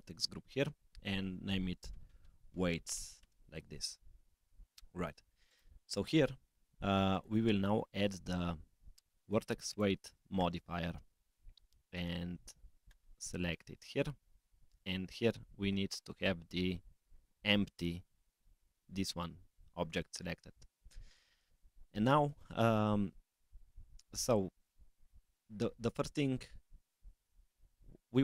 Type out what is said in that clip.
text group here and name it weights like this. Right. So here we will now add the vertex weight modifier and select it here. And here we need to have the empty, this one, object selected. And now, so the first thing, we